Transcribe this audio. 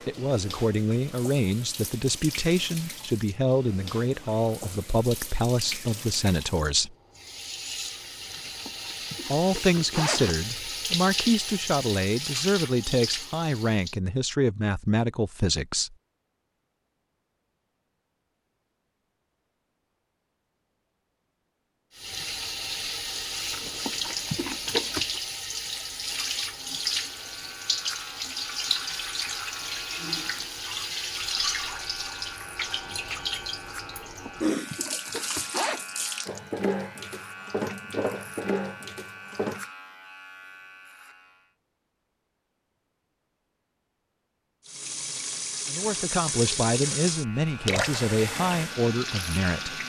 It was accordingly arranged that the disputation should be held in the great hall of the public palace of the senators. All things considered, the Marquis du Châtelet deservedly takes high rank in the history of mathematical physics. The work accomplished by them is in many cases of a high order of merit.